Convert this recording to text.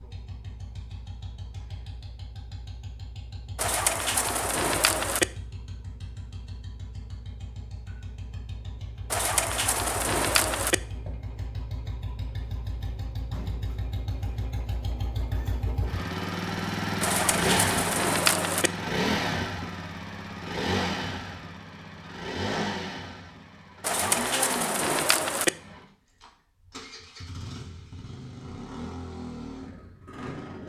(no speech)